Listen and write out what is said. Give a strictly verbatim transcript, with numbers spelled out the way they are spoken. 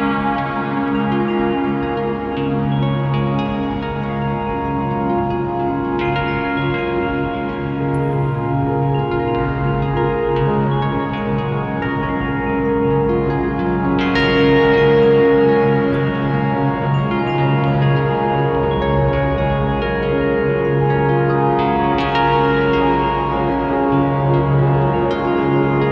(no speech)